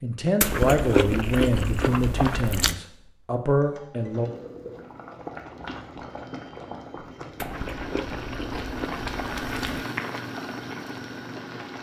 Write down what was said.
Intense rivalry ran between the two towns, Upper and Lower.